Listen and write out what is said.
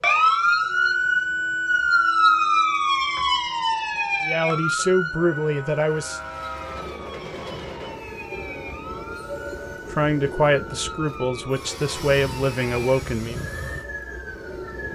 Reality so brutally that I was trying to quiet the scruples which this way of living awoke in me.